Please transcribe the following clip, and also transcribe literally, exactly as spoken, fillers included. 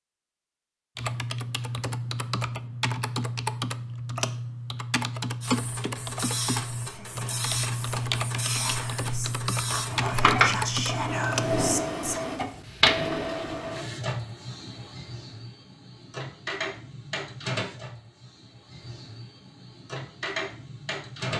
(no speech)